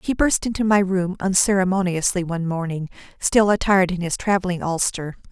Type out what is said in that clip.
He burst into my room unceremoniously one morning, still attired in his traveling ulster.